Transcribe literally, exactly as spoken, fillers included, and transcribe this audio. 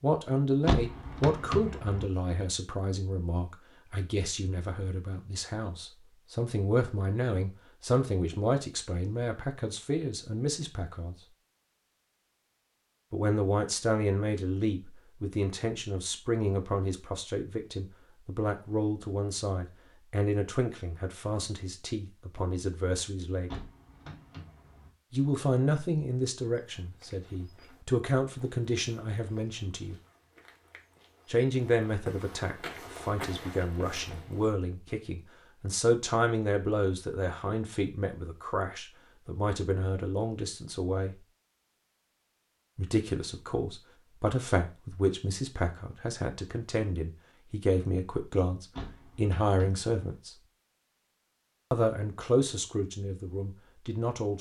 What underlay? What could underlie her surprising remark, "I guess you never heard about this house"? Something worth my knowing, something which might explain Mayor Packard's fears and Missus Packard's. But when the white stallion made a leap with the intention of springing upon his prostrate victim, the black rolled to one side, and in a twinkling had fastened his teeth upon his adversary's leg. "You will find nothing in this direction," said he, "to account for the condition I have mentioned to you." Changing their method of attack, the fighters began rushing, whirling, kicking, and so timing their blows that their hind feet met with a crash that might have been heard a long distance away. Ridiculous, of course, but a fact with which Missus Packard has had to contend in, he gave me a quick glance, in hiring servants. Other and closer scrutiny of the room did not alter